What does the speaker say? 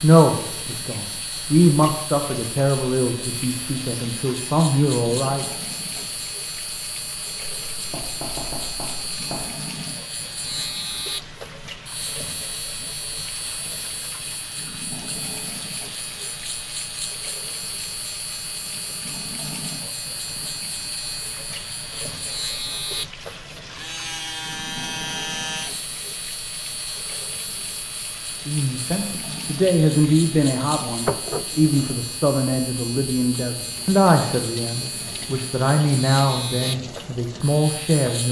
No, it's gone. We must suffer the terrible ills if these precepts until some hero arrives. Today has indeed been a hot one, even for the southern edge of the Libyan desert. And I, said Rian, wish that I may now and then have a small share in